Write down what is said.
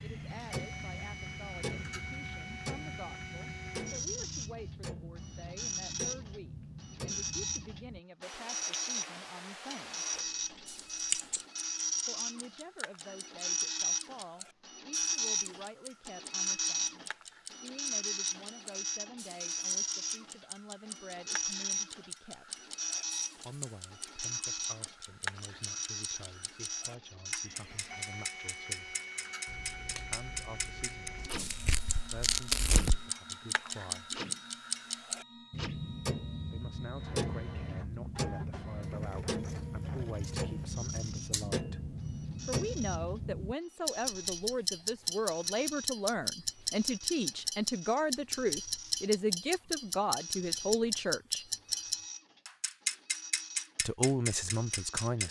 It is added by apostolic institution from the gospel that we are to wait for the Lord's Day in that third week, and to keep the beginning of the Paschal season unfeigned. For on whichever of those days it shall fall, Easter will be rightly kept unfeigned, seeing that it is one of those 7 days on which the Feast of Unleavened Bread is commanded to be kept. On the way, Pentecost asked him in the most natural tone if by chance he happened to have a match or two. And after seating himself, urged him to have a good cry. They must now take great care not to let the fire go out, and always to keep some embers alight. For we know that whensoever the lords of this world labor to learn, and to teach, and to guard the truth, it is a gift of God to his holy church. To all Mrs. Mumford's kindness